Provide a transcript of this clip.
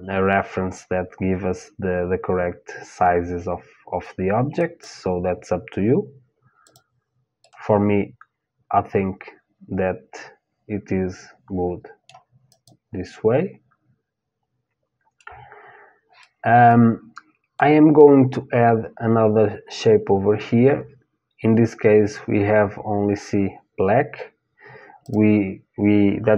a reference that gives us the correct sizes of the objects, so that's up to you. For me, I think that it is good this way. I am going to add another shape over here. In this case, we have only see black. That